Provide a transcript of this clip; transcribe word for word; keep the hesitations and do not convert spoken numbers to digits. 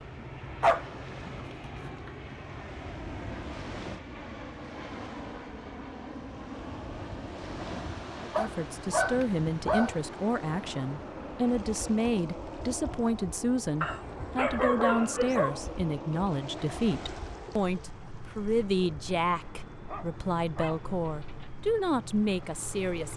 Efforts to stir him into interest or action, and a dismayed, disappointed Susan had to go downstairs in acknowledged defeat. Point. Prithee, Jack, replied Belcour, do not make a serious